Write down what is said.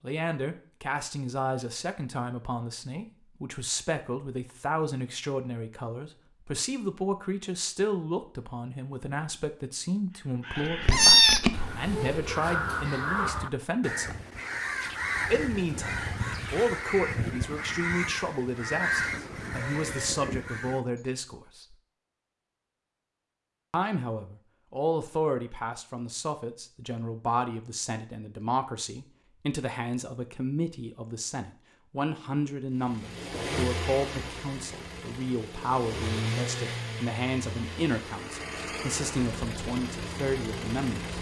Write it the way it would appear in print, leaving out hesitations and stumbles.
Leander, casting his eyes a second time upon the snake, which was speckled with 1,000 extraordinary colours, perceived the poor creature still looked upon him with an aspect that seemed to implore compassion, and never tried in the least to defend itself. In the meantime, all the court ladies were extremely troubled at his absence, and he was the subject of all their discourse. In time, however, all authority passed from the Sophets, the general body of the Senate and the democracy, into the hands of a committee of the Senate, 100 in number, who were called the Council, the real power being invested in the hands of an inner council, consisting of from 20 to 30 of the members.